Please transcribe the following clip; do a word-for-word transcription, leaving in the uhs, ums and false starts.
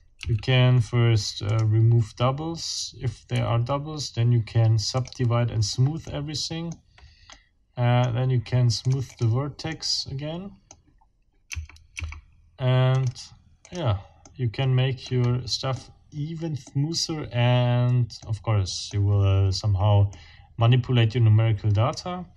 You can first uh, remove doubles. If there are doubles, then you can subdivide and smooth everything. Uh, then you can smooth the vertex again. And yeah, you can make your stuff even smoother, and of course you will uh, somehow manipulate your numerical data.